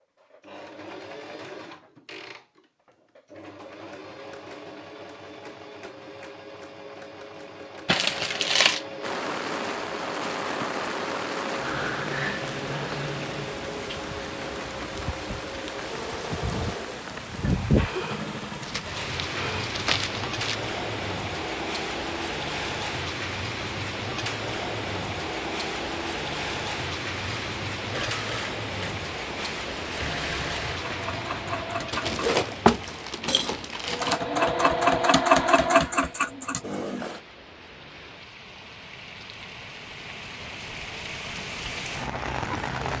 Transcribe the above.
(no speech)